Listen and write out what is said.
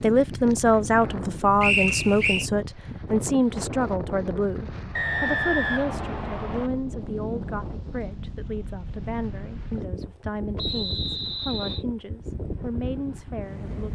They lift themselves out of the fog and smoke and soot, and seem to struggle toward the blue. At the foot of Mill Street are the ruins of the old Gothic bridge that leads off to Banbury, windows with diamond panes, hung on hinges, where maidens fair have looked